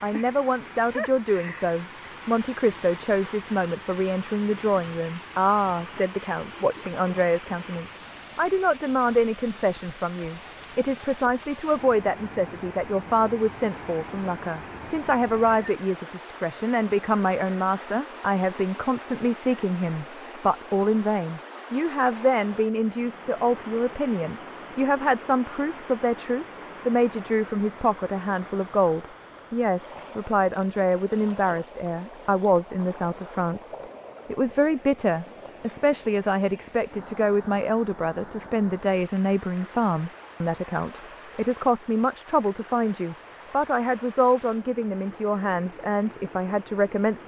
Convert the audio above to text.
I never once doubted your doing so." Monte Cristo chose this moment for re-entering the drawing-room. "Ah," said the Count, watching Andrea's countenance, "I do not demand any confession from you. It is precisely to avoid that necessity that your father was sent for from Lucca. Since I have arrived at years of discretion and become my own master, I have been constantly seeking him, but all in vain." "You have, then, been induced to alter your opinion? You have had some proofs of their truth?" The Major drew from his pocket a handful of gold. "Yes," replied Andrea with an embarrassed air, "I was in the south of France. It was very bitter, especially as I had expected to go with my elder brother to spend the day at a neighbouring farm. On that account, it has cost me much trouble to find you, but I had resolved on giving them into your hands, and if I had to recommence